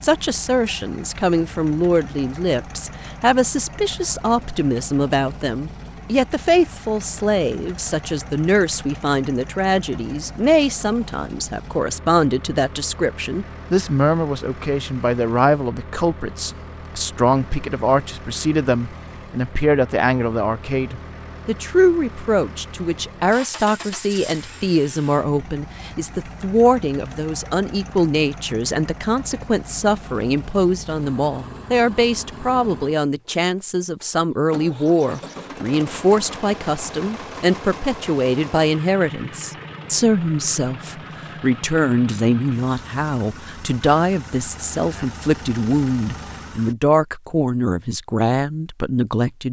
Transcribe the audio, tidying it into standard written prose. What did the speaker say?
Such assertions, coming from lordly lips, have a suspicious optimism about them. Yet the faithful slaves, such as the nurse we find in the tragedies, may sometimes have corresponded to that description. This murmur was occasioned by the arrival of the culprits. A strong picket of archers preceded them, and appeared at the angle of the arcade. The true reproach to which aristocracy and theism are open is the thwarting of those unequal natures and the consequent suffering imposed on them all. They are based probably on the chances of some early war, reinforced by custom and perpetuated by inheritance. Sir himself returned, they knew not how, to die of this self-inflicted wound in the dark corner of his grand but neglected